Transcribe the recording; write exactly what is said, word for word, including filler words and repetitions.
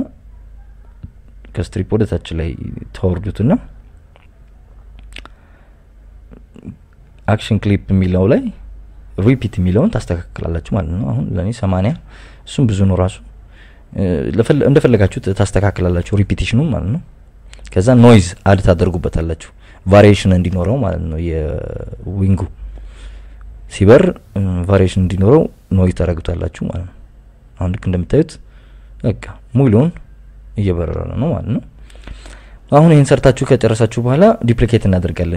ከስትሪፕ ወደ ታች ላይ ተወርዱትና አክሽን ክሊፕ የሚለው ላይ ሪፒት የሚለውን ታስተካክላላችሁ ማለት ነው አሁን ለኔ ሰማንያ እሱም ብዙ ነው ራሱ እንደፈለጋችሁ ታስተካክላላችሁ ሪፒቲሽኑን ማለት ነው ከዛ ኖይዝ አድ ታደርጉበታላችሁ ቫሪዬሽን እንዲኖረው ማለት ነው የዊንጉ ሲበር ቫሪዬሽን እንዲኖረው ኖይዝ ታረጋግጣላችሁ ማለት ነው አሁን ልክ እንደምታዩት በቃ ሙሉን እየበረረ ነው ማለት ነው አሁን ይሄን ሰርታችሁ ከጨረሳችሁ በኋላ ዲፕሊኬት እናደርጋለን